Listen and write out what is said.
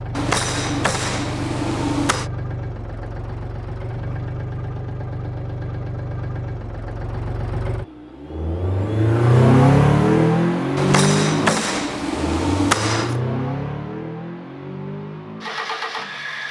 (no speech)